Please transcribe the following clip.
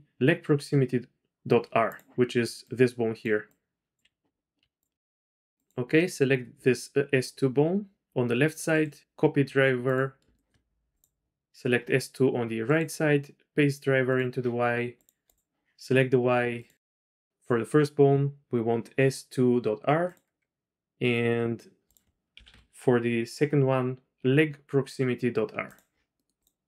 leg proximity.r, which is this bone here. Okay, select this S2 bone on the left side, copy driver, select S2 on the right side, paste driver into the Y, select the Y. For the first bone, we want S2.r, and for the second one, leg proximity.r.